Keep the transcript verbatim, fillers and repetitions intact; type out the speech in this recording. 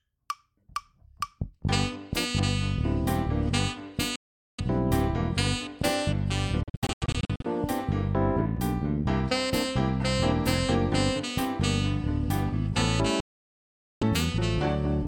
(no speech)